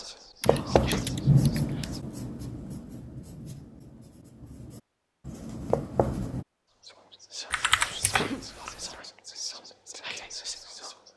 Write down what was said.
(no speech)